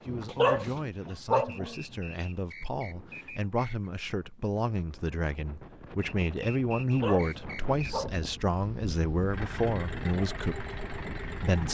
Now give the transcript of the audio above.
She was overjoyed at the sight of her sister and of Paul, and brought him a shirt belonging to the dragon, which made every one who wore it twice as strong as they were before it was cooked. Then